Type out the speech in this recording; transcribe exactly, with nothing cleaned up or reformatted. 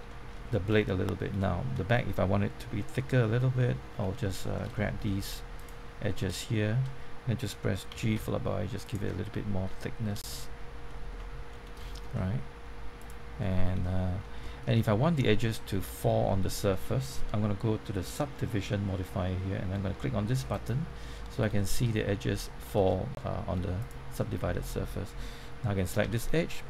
the blade a little bit. Now the back, if I want it to be thicker a little bit, I'll just uh, grab these edges here and just press G followed by, just give it a little bit more thickness, right? And uh, and if I want the edges to fall on the surface, I'm going to go to the subdivision modifier here, and I'm going to click on this button so I can see the edges fall uh, on the subdivided surface. Now I can select this edge,